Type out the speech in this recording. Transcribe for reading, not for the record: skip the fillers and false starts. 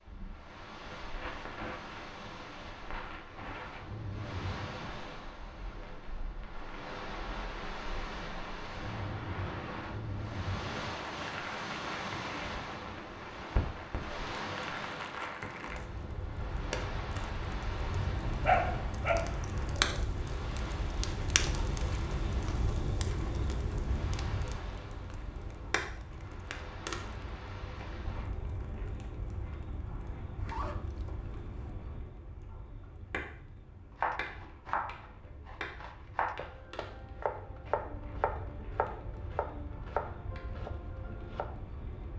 (no speech)